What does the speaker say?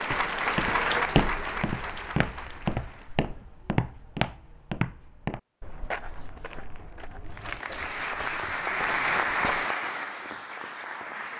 (no speech)